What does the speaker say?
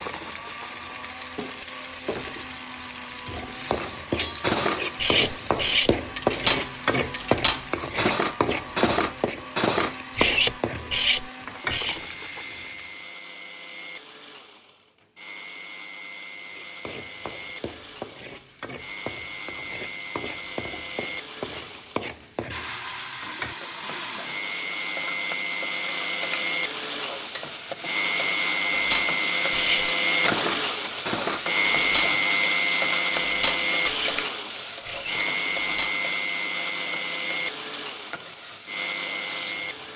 (no speech)